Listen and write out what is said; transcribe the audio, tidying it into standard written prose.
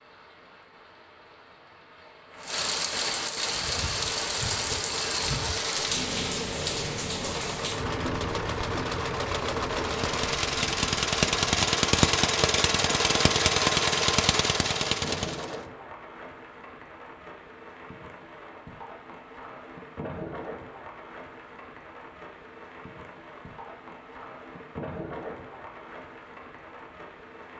(no speech)